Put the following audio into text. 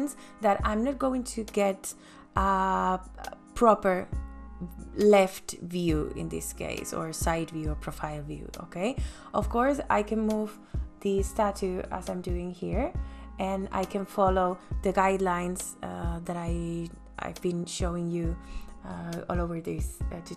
that I'm not going to get a proper left view in this case, or side view or profile view. Okay, of course I can move the statue as I'm doing here, and I can follow the guidelines that I've been showing you all over this tutorial.